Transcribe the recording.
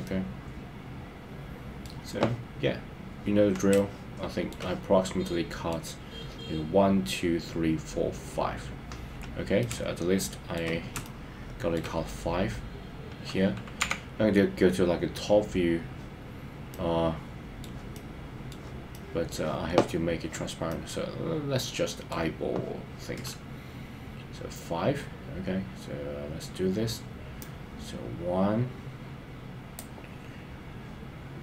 Okay. So yeah, you know the drill. I think I approximately cut 1, 2, 3, 4, 5. Okay, so at the least I got to cut 5 here. I'm going to go to like a top view, but I have to make it transparent, so let's just eyeball things. So 5, okay, so let's do this. So 1,